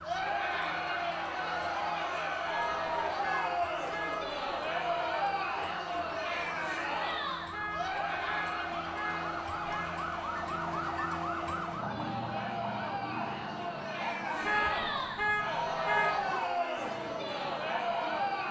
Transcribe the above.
(no speech)